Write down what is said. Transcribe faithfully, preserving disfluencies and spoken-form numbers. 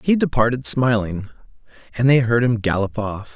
He departed smiling, and they heard him gallop off.